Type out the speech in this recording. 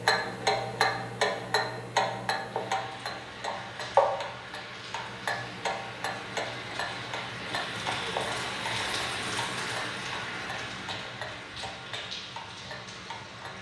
(no speech)